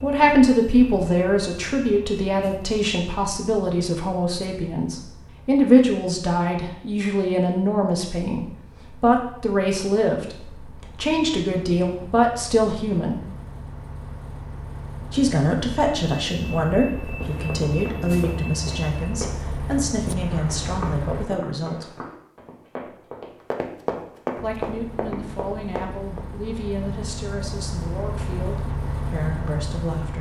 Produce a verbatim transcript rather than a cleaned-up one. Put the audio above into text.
What happened to the people there is a tribute to the adaptation possibilities of Homo sapiens. Individuals died, usually in enormous pain, but the race lived. Changed a good deal, but still human. She's gone out to fetch it, I shouldn't wonder, he continued, alluding to Missus Jenkins, and sniffing again strongly, but without result. Like Newton in The Falling Apple, Levy in the Hysteresis in the Warfield, Karen burst of laughter.